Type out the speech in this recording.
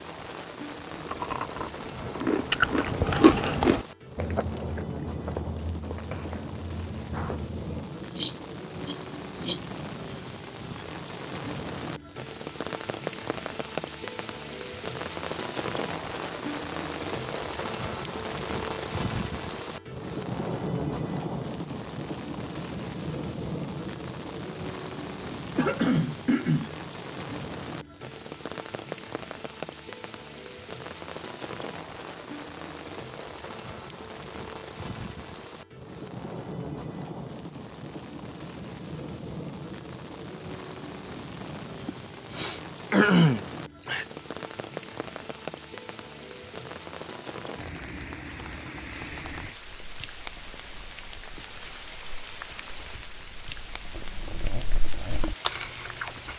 (no speech)